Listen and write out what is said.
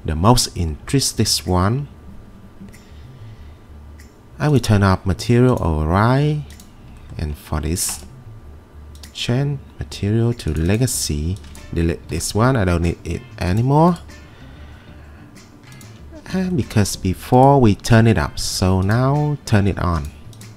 the most interesting one. I will turn off material override, and for this, change material to legacy. Delete this one, I don't need it anymore. And because before we turn it up, so now turn it on.